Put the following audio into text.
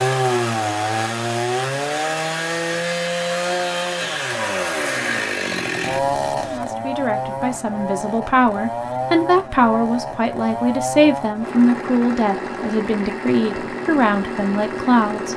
Must be directed by some invisible power, and that power was quite likely to save them from the cruel death that had been decreed around them like clouds.